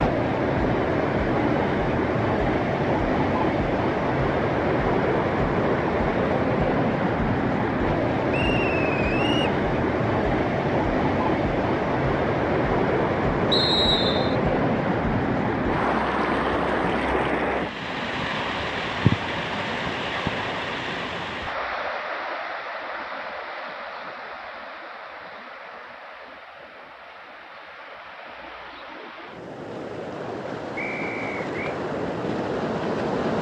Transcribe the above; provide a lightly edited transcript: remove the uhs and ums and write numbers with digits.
(no speech)